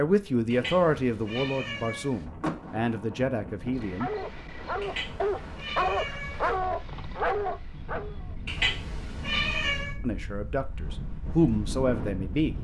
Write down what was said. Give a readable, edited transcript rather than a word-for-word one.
with you the authority of the warlord Barsoom and of the Jeddak of Helium. Punish her abductors, whomsoever they may be.